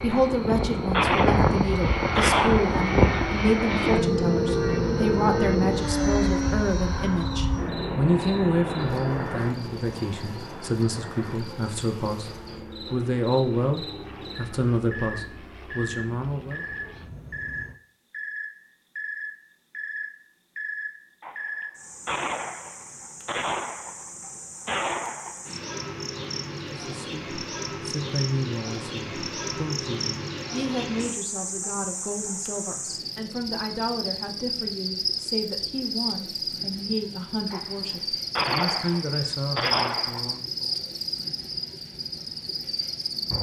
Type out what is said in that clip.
Behold the wretched ones who left the needle, the scroll, and work, and made them fortune-tellers. They wrought their magic spells with herb and image. When you came away from home at the end of the vacation, said Mrs. Creeple, after a pause, were they all well? After another pause, was your mama well? Sit by me while I sleep. Don't keep me. Ye have made yourselves a god of gold and silver, and from the idolater how differ you, save that he one, and ye 100 worship. The last time that I saw her,